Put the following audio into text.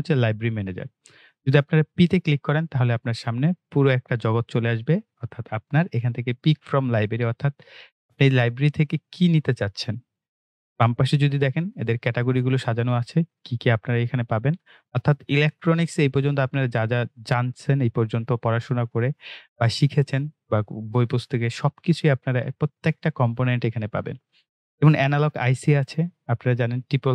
হচ্ছে library manager. যদি আপনারা পিতে ক্লিক করেন তাহলে আপনার সামনে পুরো একটা জগৎ চলে আসবে, অর্থাৎ আপনার এখান থেকে পিক ফ্রম লাইব্রেরি, অর্থাৎ আপনি লাইব্রেরি থেকে কি নিতে চাচ্ছেন। বাম পাশে যদি দেখেন এদের ক্যাটাগরিগুলো সাজানো আছে, কি কি আপনারা এখানে পাবেন। অর্থাৎ ইলেকট্রনিক্স এই পর্যন্ত আপনারা যা যা জানছেন, এই পর্যন্ত পড়াশোনা করে বা শিখেছেন বা বই পুস্তকে সবকিছুই আপনারা প্রত্যেকটা কম্পোনেন্ট এখানে পাবেন। যেমন অ্যানালগ আইসি আছে, আপনারা জানেন